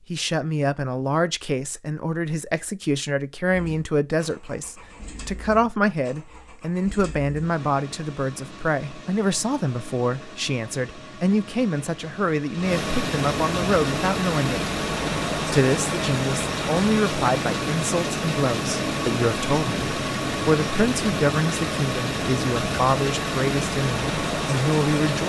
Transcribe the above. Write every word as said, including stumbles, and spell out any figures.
He shut me up in a large case and ordered his executioner to carry me into a desert place, to cut off my head, and then to abandon my body to the birds of prey. I never saw them before, she answered, and you came in such a hurry that you may have picked them up on the road without knowing it. To this the genius only replied by insults and blows. But you have told me, for the prince who governs the kingdom is your father's greatest enemy, and he will be rejoiced